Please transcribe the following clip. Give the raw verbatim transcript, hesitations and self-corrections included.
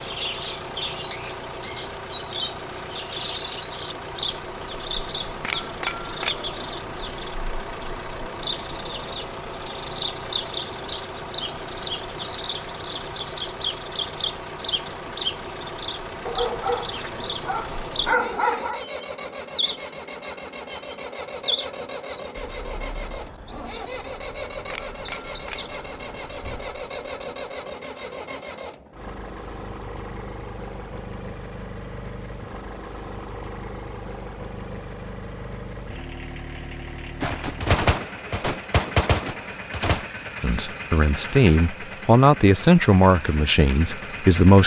Are in steam, while not the essential mark of machines, is the most